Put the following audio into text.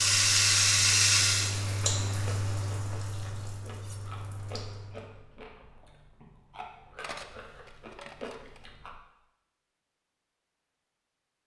(no speech)